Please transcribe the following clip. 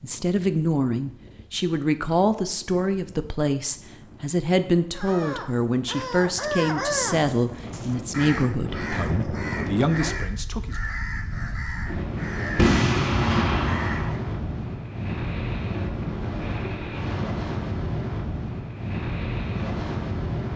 Instead of ignoring, she would recall the story of the place as it had been told her when she first came to settle in its neighbourhood. Home, the youngest prince took his bride.